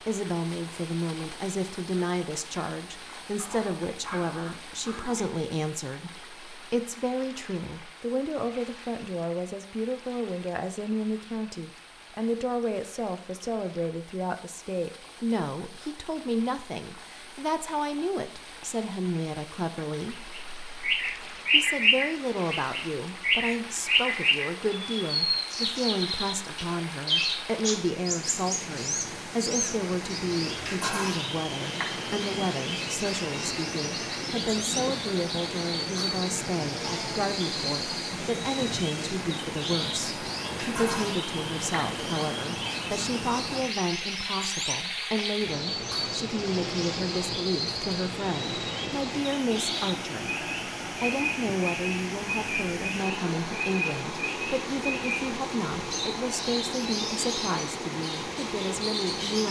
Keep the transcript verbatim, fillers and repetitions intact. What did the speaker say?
Isabel made for the moment as if to deny this charge, instead of which, however, she presently answered, "It's very true." The window over the front door was as beautiful a window as any in the county, and the doorway itself was celebrated throughout the state. "No, he told me nothing. That's how I knew it," said Henrietta cleverly. "He said very little about you, but I spoke of you a good deal." The feeling pressed upon her. It made the air sultry, as if there were to be a change of weather, and the weather, socially speaking, had been so agreeable during Isabel's stay at Gardencourt that any change would be for the worse. She pretended to herself, however, that she thought the event impossible, and later she communicated her disbelief to her friend. "My dear Miss Archer, I don't know whether you will have heard of my coming to England, but even if you have not, it will scarcely be a surprise to you. There have been as many new